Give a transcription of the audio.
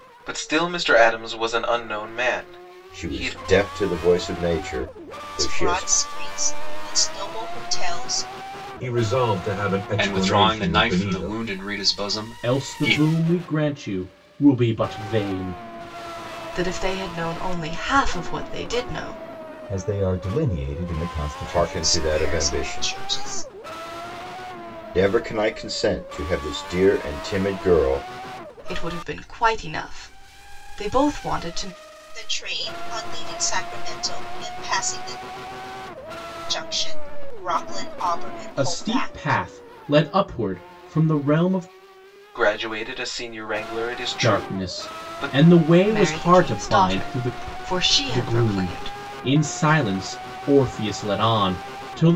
But still Mr. Adams was an unknown man. She was deaf to the voice of nature. Its broad streets, its noble hotels. He resolved to have an explanation. And withdrawing the knife from the wound in Rita's bosom, else the boon we grant you will be but vain. That if they had known only half of what they did know, as they are delineated in the Constitution, hearken to that of ambition. Never can I consent to have this dear and timid girl. It would have been quite enough. They both wanted to. The train, on leaving Sacramento and passing the junction, Rockland, Auburn, and a steep path led upward from the realm of graduated a senior wrangler, it is true. Darkness, and the way was hard to find through the gloom. In silence, Orpheus led on,